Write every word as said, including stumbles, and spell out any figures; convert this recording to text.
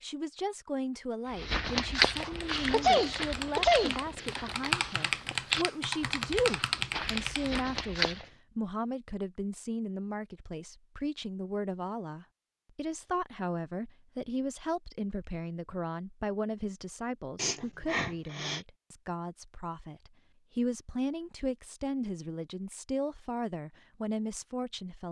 She was just going to alight when she suddenly remembered she had left the basket behind her. What was she to do? And soon afterward, Muhammad could have been seen in the marketplace preaching the word of Allah. It is thought, however, that he was helped in preparing the Quran by one of his disciples who could read and write, as God's prophet. He was planning to extend his religion still farther when a misfortune fell